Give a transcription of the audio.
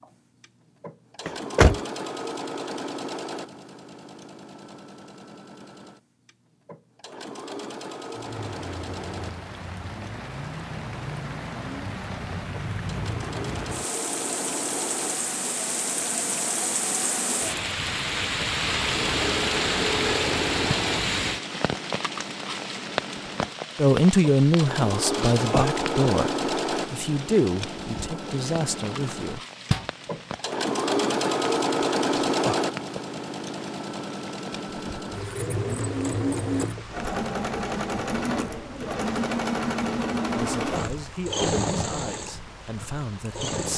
Go into your new house by the back door. If you do, you take disaster with you. By surprise, he opened his eyes and found that he could